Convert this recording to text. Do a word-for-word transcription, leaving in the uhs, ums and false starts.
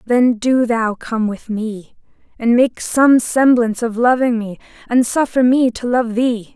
Then do thou come with me, and make some semblance of loving me, and suffer me to love thee.